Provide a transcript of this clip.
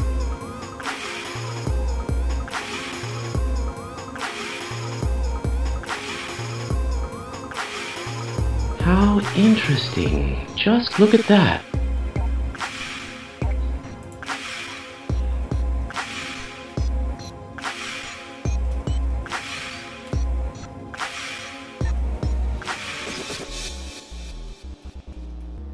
How interesting. Just look at that.